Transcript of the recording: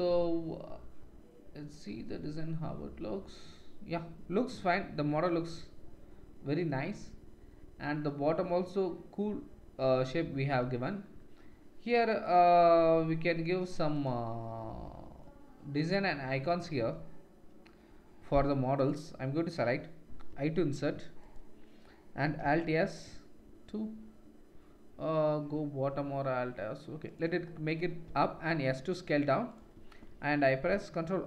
So let's see the design, how it looks. Yeah, looks fine. The model looks very nice, and the bottom also cool shape we have given here. We can give some design and icons here for the models. I'm going to select I to insert and Alt S to go bottom, or Alt S. Okay, let it make it up, and S to scale down, and I press Ctrl